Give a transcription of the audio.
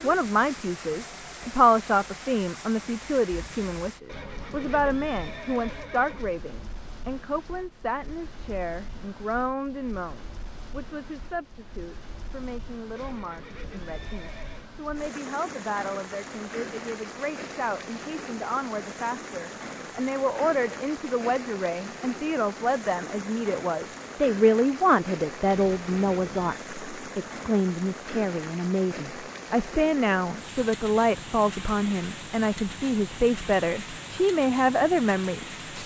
One of my pieces, to polish off a theme on the futility of human wishes, was about a man who went stark raving, and Copeland sat in his chair and groaned and moaned, which was his substitute for making little marks in red ink. So when they beheld the battle of their kindred, they gave a great shout and hastened onward the faster, and they were ordered into the wedge array, and Theodulf led them as meet it was. "They really wanted it, that old Noah's Ark!" exclaimed Miss Terry in amazement. I stand now so that the light falls upon him, and I can see his face better. She may have other memories.